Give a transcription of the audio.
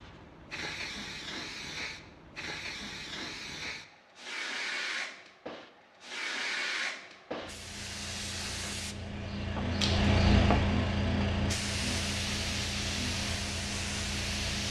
(no speech)